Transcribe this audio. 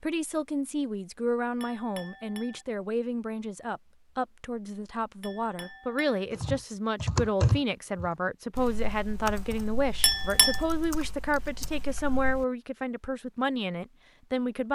Pretty silken seaweeds grew around my home and reached their waving branches up towards the top of the water. But really, it's just as much good old Phoenix, said Robert. Suppose it hadn't thought of getting the wish. Robert, suppose we wish the carpet to take us somewhere where we could find a purse with money in it. Then we could buy